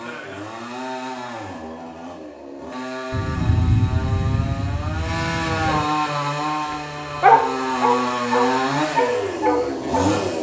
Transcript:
(no speech)